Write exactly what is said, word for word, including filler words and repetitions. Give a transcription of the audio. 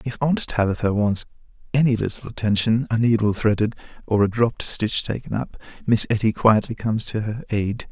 If Aunt Tabitha wants any little attention, a needle threaded or a dropped stitch taken up, Miss Etty quietly comes to her aid.